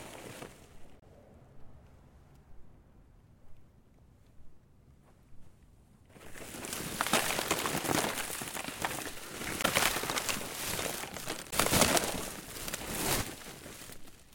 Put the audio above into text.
(no speech)